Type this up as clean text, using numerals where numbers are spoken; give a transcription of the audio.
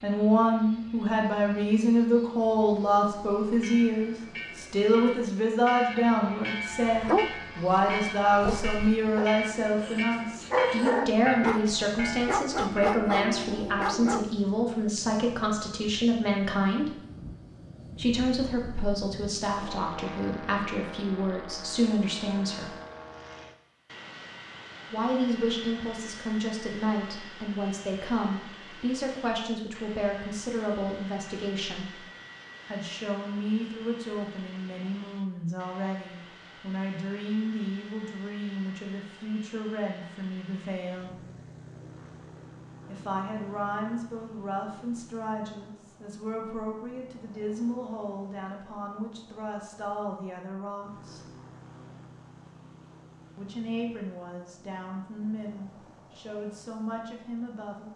And one who had by reason of the cold lost both his ears, still with his visage downward, said, "Why dost thou so mirror thyself in us?" Do you dare under these circumstances to break a lance for the absence of evil from the psychic constitution of mankind? She turns with her proposal to a staff doctor who, after a few words, soon understands her. Why these wish impulses come just at night, and whence they come, these are questions which will bear considerable investigation. Had shown me through its opening many moons already, when I dreamed the evil dream which of the future rent for me the veil. If I had rhymes both rough and stridulous, as were appropriate to the dismal hole down upon which thrust all the other rocks, which an apron was down from the middle, showed so much of him above it,